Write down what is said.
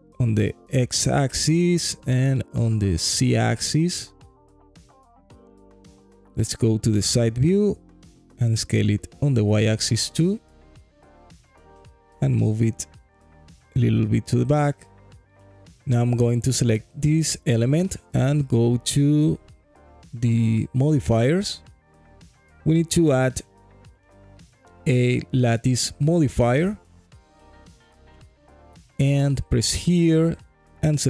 on the x-axis and on the z-axis. Let's go to the side view and scale it on the y-axis too, and move it a little bit to the back. Now I'm going to select this element and go to the modifiers. We need to add a lattice modifier and press here and select